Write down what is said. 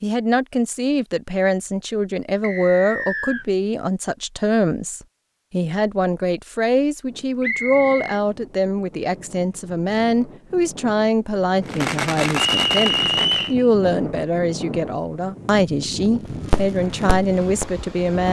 He had not conceived that parents and children ever were or could be on such terms. He had one great phrase which he would drawl out at them with the accents of a man who is trying politely to hide his contempt. "You'll learn better as you get older." "Right, is she?" Edwin tried in a whisper to be a man